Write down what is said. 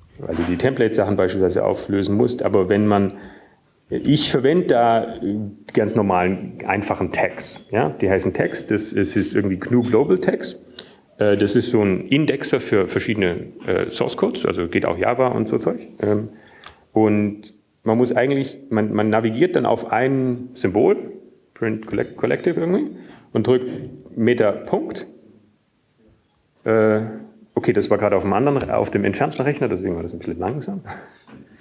weil du die Template-Sachen beispielsweise auflösen musst. Aber ich verwende da die ganz normalen, einfachen Tags. Ja? Die heißen Tags, es ist irgendwie GNU Global Tags. Das ist so ein Indexer für verschiedene Source Codes, also geht auch Java und so Zeug. Und man muss eigentlich, man navigiert dann auf ein Symbol, Print Collective irgendwie, und drückt Meta-Punkt. Okay, das war gerade auf dem entfernten Rechner, deswegen war das ein bisschen langsam.